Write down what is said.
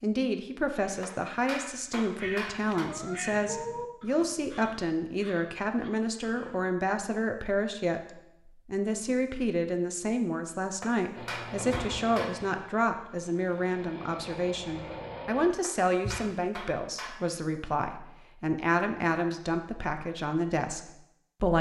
Indeed, he professes the highest esteem for your talents and says, "You'll see Upton, either a cabinet minister or ambassador at Paris yet." And this he repeated in the same words last night, as if to show it was not dropped as a mere random observation. "I want to sell you some bank bills," was the reply, and Adam Adams dumped the package on the desk.